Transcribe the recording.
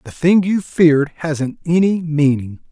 The thing you feared hasn't any meaning.